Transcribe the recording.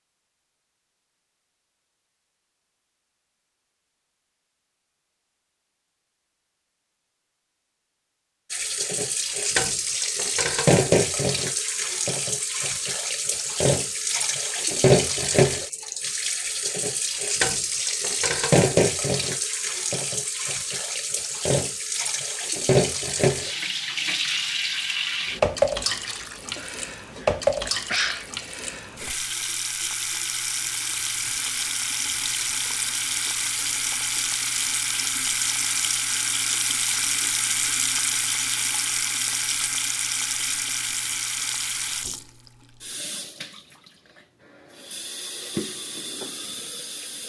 (no speech)